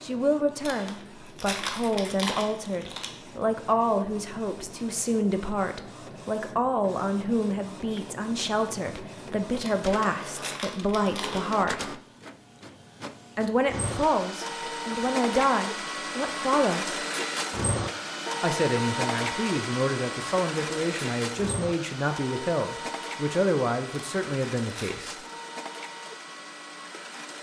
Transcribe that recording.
She will return, but cold and altered, like all whose hopes too soon depart, like all on whom have beat unsheltered the bitter blasts that blight the heart. And when it falls, and when I die, what follows? I said anything I pleased in order that the solemn declaration I had just made should not be withheld, which otherwise would certainly have been the case.